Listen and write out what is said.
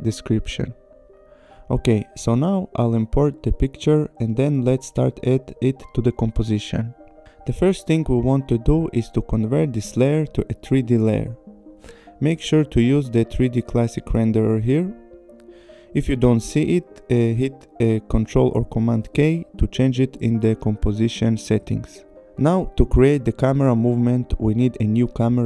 description. Okay, so now I'll import the picture and then let's start add it to the composition. The first thing we want to do is to convert this layer to a 3D layer. Make sure to use the 3D Classic renderer here. If you don't see it, hit Ctrl or Command K to change it in the composition settings. Now to create the camera movement, we need a new camera